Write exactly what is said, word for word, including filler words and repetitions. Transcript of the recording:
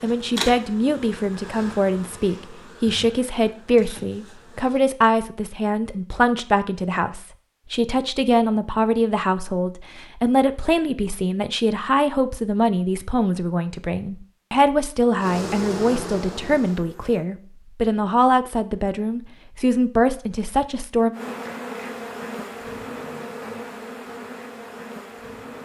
and when she begged mutely for him to come forward and speak, he shook his head fiercely, covered his eyes with his hand, and plunged back into the house. She touched again on the poverty of the household, and let it plainly be seen that she had high hopes of the money these poems were going to bring. Her head was still high, and her voice still determinedly clear, but in the hall outside the bedroom, Susan burst into such a storm